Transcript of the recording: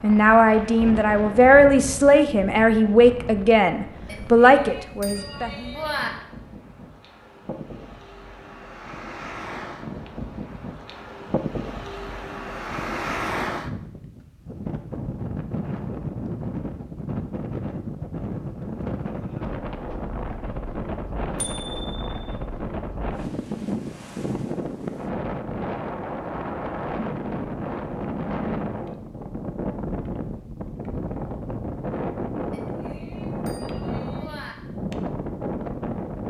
And now I deem that I will verily slay him ere he wake again. Belike it were his best.